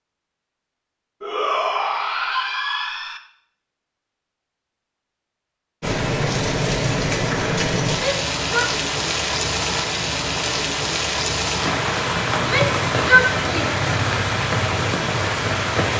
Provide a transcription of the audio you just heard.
Mr. Pig.